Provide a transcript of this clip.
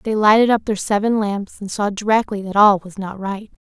They lighted up their 7 lamps and saw directly that all was not right.